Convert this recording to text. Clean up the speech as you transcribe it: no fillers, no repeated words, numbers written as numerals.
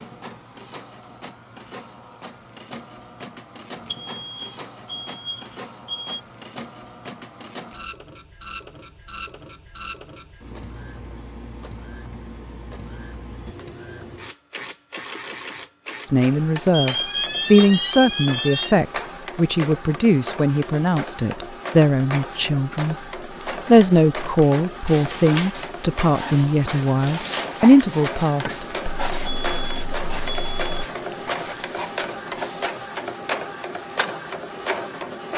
Name in reserve, feeling certain of the effect which he would produce when he pronounced it. They're only children. There's no call, poor things, to part them yet a while. An interval passed.